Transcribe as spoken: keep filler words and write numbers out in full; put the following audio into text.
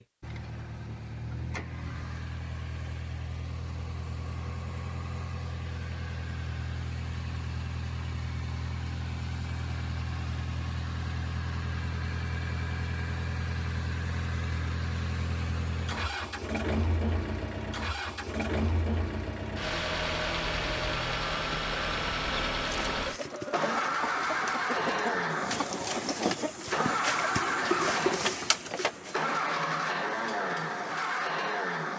(no speech)